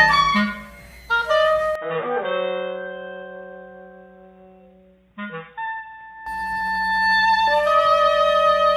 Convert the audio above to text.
(no speech)